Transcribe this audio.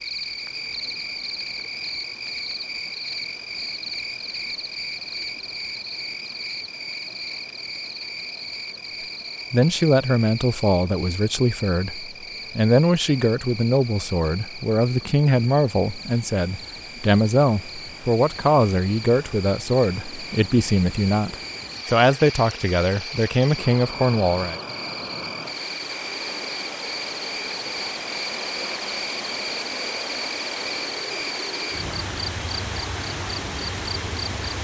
Then she let her mantle fall that was richly furred, and then was she girt with a noble sword, whereof the king had marvel, and said, Damosel, for what cause are ye girt with that sword? It beseemeth you not. So as they talked together, there came a king of Cornwall riding.